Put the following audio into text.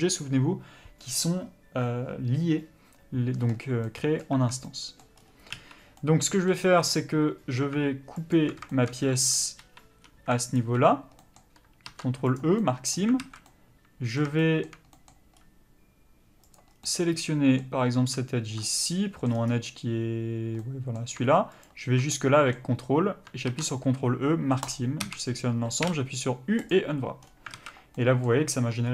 souvenez-vous, qui sont liés, donc créés en instance. Donc ce que je vais faire, c'est que je vais couper ma pièce à ce niveau-là. CTRL E, marque sim. Je vais sélectionner par exemple cet edge ici. Prenons un edge qui est... Oui, voilà, celui-là. Je vais jusque là avec CTRL. Et j'appuie sur CTRL E, marque sim. Je sélectionne l'ensemble, j'appuie sur U et unwrap. Et là, vous voyez que ça m'a généré